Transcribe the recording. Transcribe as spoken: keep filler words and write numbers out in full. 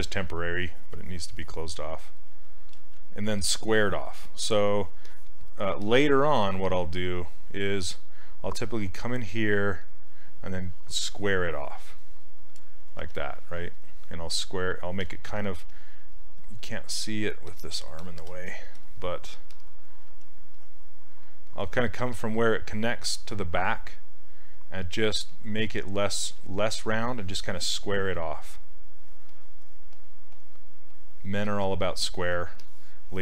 is temporary, but it needs to be closed off, and then squared off. So uh, later on what I'll do is I'll typically come in here and then square it off like that, right? And I'll square, I'll make it kind of, you can't see it with this arm in the way, but I'll kind of come from where it connects to the back and just make it less less round and just kind of square it off. Men are all about square.